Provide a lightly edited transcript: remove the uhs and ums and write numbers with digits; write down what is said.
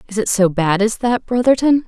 Is it so bad as that, Brotherton?